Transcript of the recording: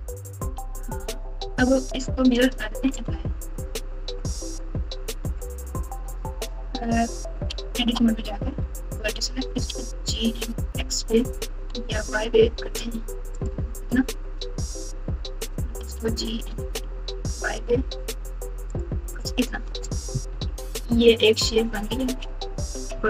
अब इसको मिरर कर देते हैं, एडिट मोड पे जाकर वर्टेक्स सेलेक्ट, इसको G X पे या Y पे करते हैं ना, इसको G Y पे कुछ इतना, ये एक शेप बन गई है।